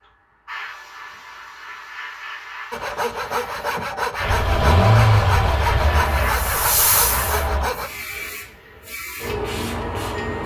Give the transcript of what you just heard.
(no speech)